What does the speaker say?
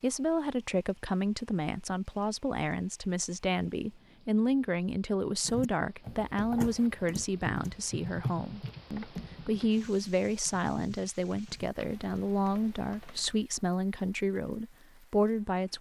Isabella had a trick of coming to the manse on plausible errands to Mrs. Danby, and lingering until it was so dark that Alan was in courtesy bound to see her home. But he was very silent as they went together down the long, dark, sweet-smelling country road, bordered by its